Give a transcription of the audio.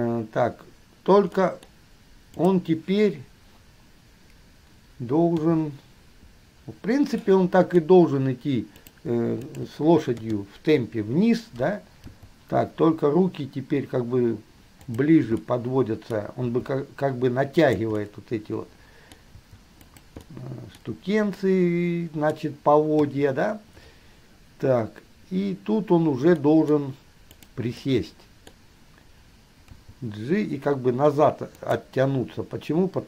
Так, только он теперь должен, в принципе, он так и должен идти с лошадью в темпе вниз, да. Так, только руки теперь как бы ближе подводятся, он бы как бы натягивает вот эти вот штукенцы, значит, поводья, да. Так, и тут он уже должен присесть. G и как бы назад оттянуться. Почему?